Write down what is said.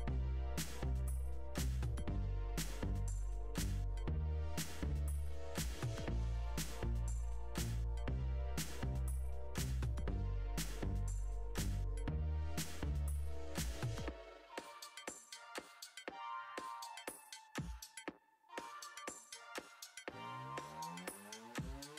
(no speech)